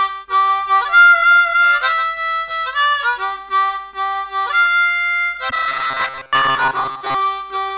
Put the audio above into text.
(no speech)